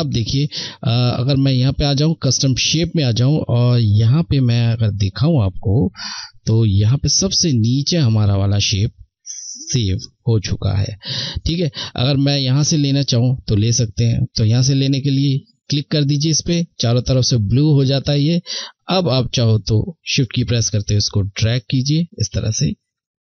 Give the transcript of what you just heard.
अब देखिए अगर मैं यहाँ पे आ जाऊँ, कस्टम शेप में आ जाऊँ और यहाँ पे मैं अगर दिखाऊँ आपको, तो यहाँ पे सबसे नीचे हमारा वाला शेप सेव हो चुका है। ठीक है, अगर मैं यहाँ से लेना चाहूँ तो ले सकते हैं। तो यहाँ से लेने के लिए क्लिक कर दीजिए, इस पे चारों तरफ से ब्लू हो जाता है ये। अब आप चाहो तो शिफ्ट की प्रेस करते हुए इसको ड्रैग कीजिए इस तरह से